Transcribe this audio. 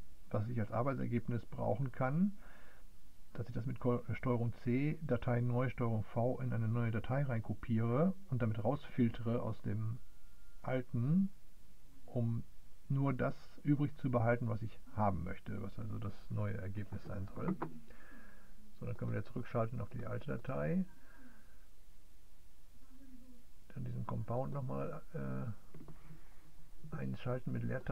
was ich als Arbeitsergebnis brauchen kann, dass ich das mit STRG C, Datei neu, STRG V in eine neue Datei reinkopiere und damit rausfiltere aus dem alten, um nur das übrig zu behalten, was ich haben möchte, was also das neue Ergebnis sein soll. So, dann können wir wieder zurückschalten auf die alte Datei. Dann diesen Compound nochmal einschalten mit Leertaste.